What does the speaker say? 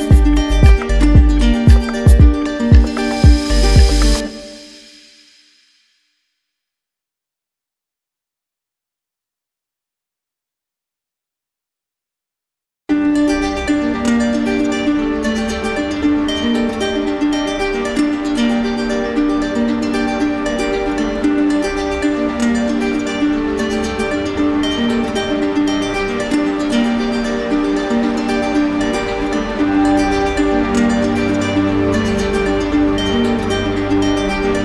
(no speech)